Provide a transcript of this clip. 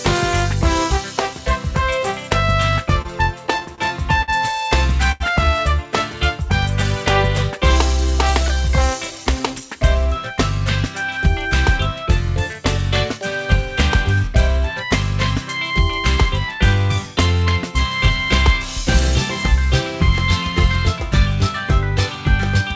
(no speech)